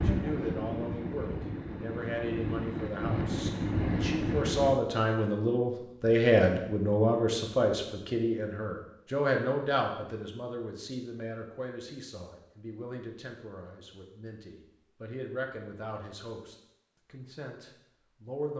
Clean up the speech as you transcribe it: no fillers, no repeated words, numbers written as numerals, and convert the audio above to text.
She knew that although he worked, he never had any money for the house, and she foresaw the time when the little they had would no longer suffice for Kitty and her. Joe had no doubt but that his mother would see the matter quite as he saw it, and be willing to temporize with Minty. But he had reckoned without his host. Consent lowered the